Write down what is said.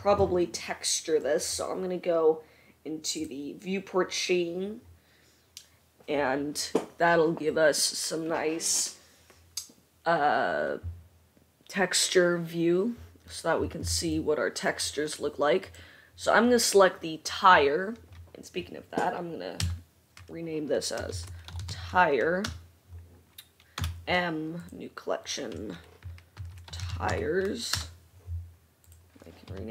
probably texture this, so I'm going to go into the viewport shading, and that'll give us some nice texture view so that we can see what our textures look like. So I'm going to select the tire, and speaking of that, I'm going to rename this as Tire M, new collection, tires. I can